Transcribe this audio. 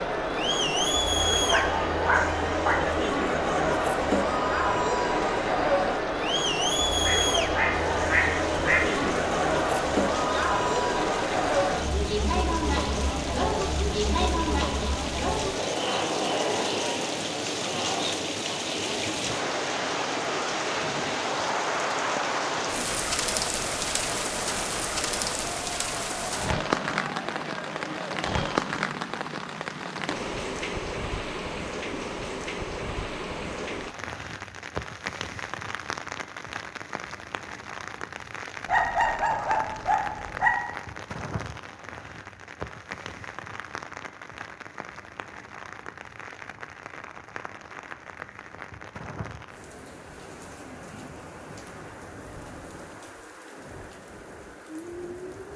(no speech)